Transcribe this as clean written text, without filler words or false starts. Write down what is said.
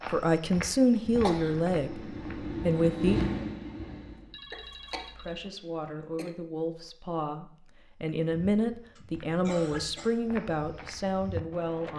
for I can soon heal your leg. And with the precious water over the wolf's paw, and in a minute the animal was springing about, sound and well